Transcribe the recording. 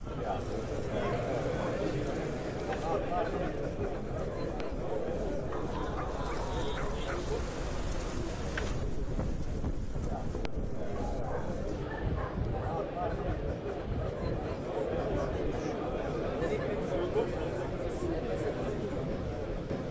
(no speech)